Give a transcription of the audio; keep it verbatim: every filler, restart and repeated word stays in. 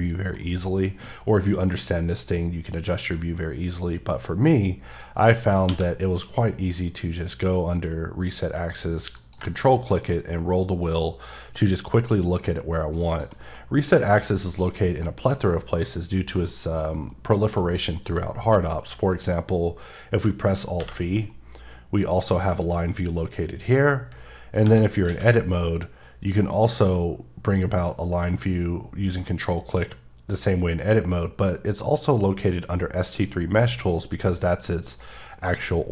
view very easily, or if you understand Nisting, you can adjust your view very easily. But for me, I found that it was quite easy to just go under reset axis, control click it, and roll the wheel to just quickly look at it where I want. Reset axis is located in a plethora of places due to its um, proliferation throughout HardOps. For example, if we press Alt V, we also have a line view located here. And then if you're in edit mode, you can also bring about a line view using control click the same way in edit mode, but it's also located under S T three Mesh Tools because that's its actual